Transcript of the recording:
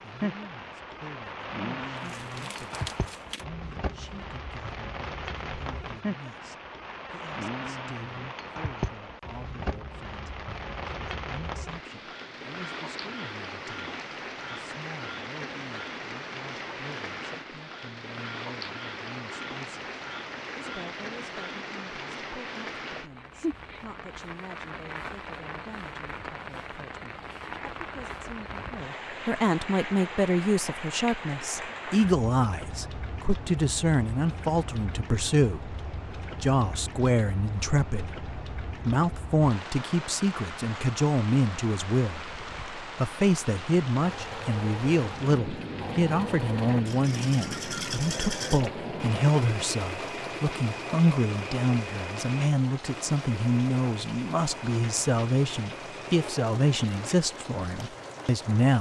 Not that she imagined they inflicted any damage on the couple approachment, but because it seemed to her aunt might make better use of her sharpness. Eagle eyes, quick to discern and unfaltering to pursue. Jaw square and intrepid. Mouth formed to keep secrets and cajole men to his will. A face that hid much and revealed little. He had offered him only one hand, but he took both and held her so, looking hungrily down at her as a man looks at something he knows must be his salvation, if salvation exists for him. Now